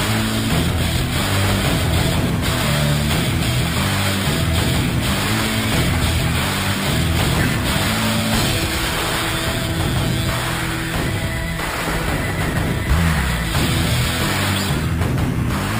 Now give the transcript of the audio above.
(no speech)